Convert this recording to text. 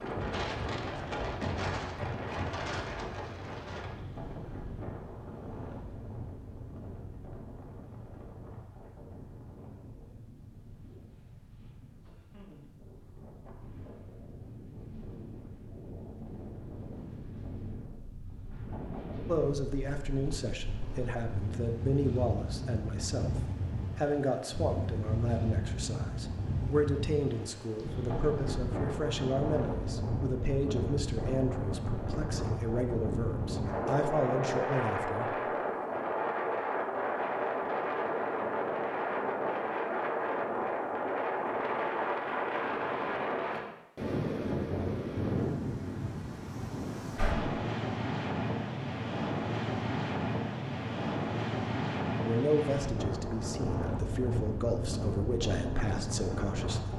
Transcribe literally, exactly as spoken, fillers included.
Close of the afternoon session, it happened that Minnie Wallace and myself, having got swamped in our Latin exercise, were detained in school for the purpose of refreshing our memories with a page of Mister Andrews' perplexing irregular verbs. I followed shortly after. Vestiges to be seen of the fearful gulfs over which I had passed so cautiously.